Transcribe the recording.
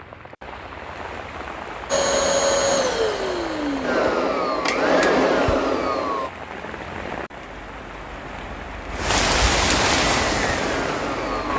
(no speech)